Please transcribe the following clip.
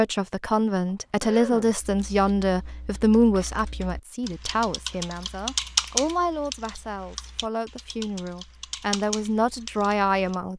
church of the convent, at a little distance yonder, if the moon was up you might see the towers here, Mamsell. All my lord's vassals followed the funeral, and there was not a dry eye among